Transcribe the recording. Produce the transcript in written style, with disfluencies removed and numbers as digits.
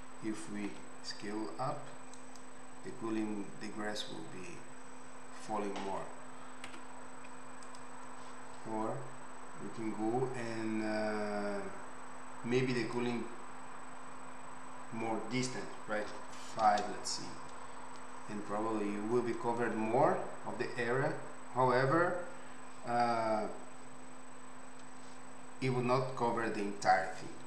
If we scale up, the cooling degress will be falling more. Or we can go and maybe the cooling more distant, right? 5, let's see, and probably you will be covered more of the area. However, it will not cover the entire thing.